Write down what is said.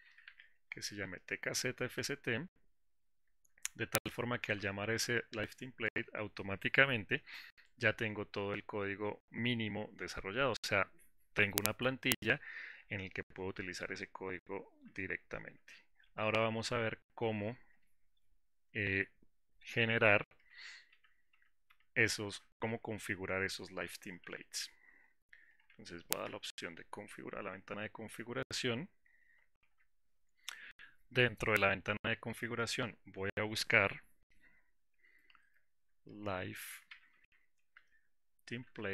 que se llame tkzfst, de tal forma que al llamar ese liveTemplate automáticamente ya tengo todo el código mínimo desarrollado, o sea, tengo una plantilla en el que puedo utilizar ese código directamente. Ahora vamos a ver cómo generar cómo configurar esos liveTemplates. Entonces voy a dar la opción de configurar, la ventana de configuración. Dentro de la ventana de configuración voy a buscar liveTemplate